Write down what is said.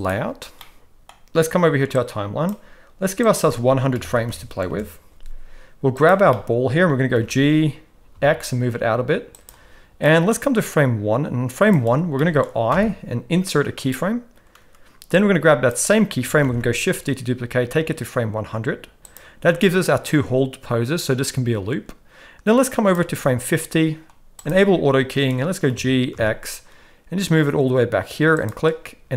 layout. Let's come over here to our timeline. Let's give ourselves 100 frames to play with. We'll grab our ball here and we're going to go G, X and move it out a bit. And let's come to frame 1. And in frame 1, we're going to go I and insert a keyframe. Then we're going to grab that same keyframe. We're going to go Shift D to duplicate, take it to frame 100. That gives us our 2 hold poses, so this can be a loop. Then let's come over to frame 50, enable auto keying, and let's go G, X, and just move it all the way back here and click.